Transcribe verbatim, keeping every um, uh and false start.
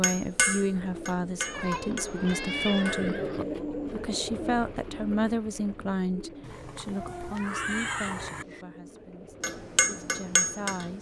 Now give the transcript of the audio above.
of viewing her father's acquaintance with Mister Thornton, because she felt that her mother was inclined to look upon this new friendship of her husband's with jealous eyes.